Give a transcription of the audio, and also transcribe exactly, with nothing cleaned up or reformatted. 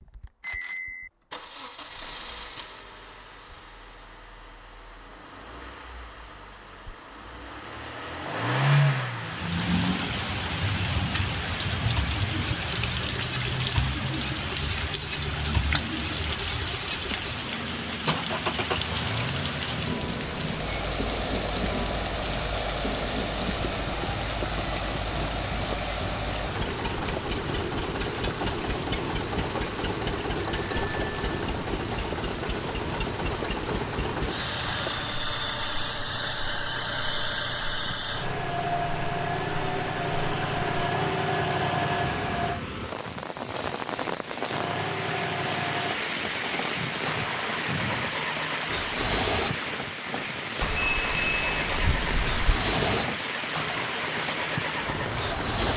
(no speech)